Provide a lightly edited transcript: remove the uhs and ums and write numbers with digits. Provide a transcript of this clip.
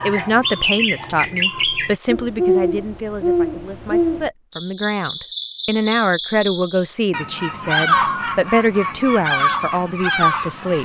It was not the pain that stopped me, but simply because I didn't feel as if I could lift my foot from the ground. In an hour, Creta will go see, the chief said, but better give 2 hours for all to be fast asleep.